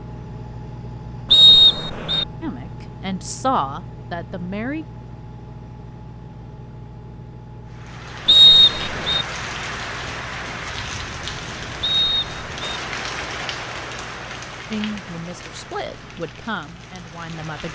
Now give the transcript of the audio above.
And saw that the merry when Mr. Split would come and wind them up again.